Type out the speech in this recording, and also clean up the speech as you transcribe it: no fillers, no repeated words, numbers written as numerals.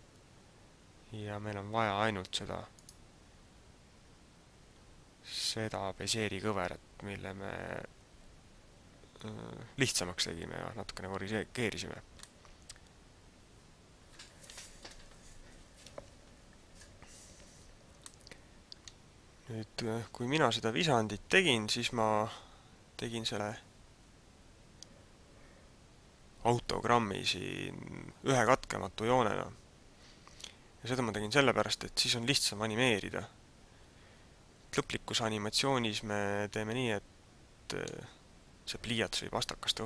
ja meil on vaja ainult seda beseerikõverat, mille me lihtsamaks tegime ja natukene korrigeerisime. Nüüd, kui mina seda visandit tegin, siis ma tegin selle autogrammi siin ühe katkematu joonena. Ja seda ma tegin sellepärast, et siis on lihtsam animeerida. Lõplikus animatsioonis me teeme nii, et see pliiats või pastakas